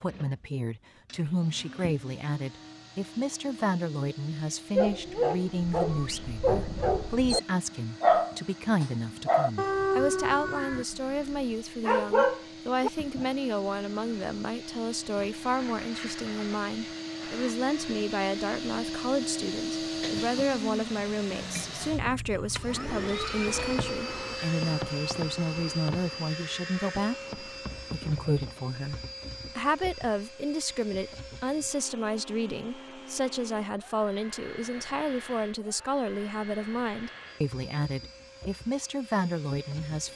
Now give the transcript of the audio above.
Whitman appeared, to whom she gravely added, "If Mr. van der Luyden has finished reading the newspaper, please ask him to be kind enough to come." I was to outline the story of my youth for the young, though I think many a one among them might tell a story far more interesting than mine. It was lent me by a Dartmouth college student, the brother of one of my roommates, soon after it was first published in this country. And in that case, there's no reason on earth why you shouldn't go back? He concluded for her. A habit of indiscriminate, unsystemized reading, such as I had fallen into, is entirely foreign to the scholarly habit of mind. Gravely added, "If Mr. van der Luyden has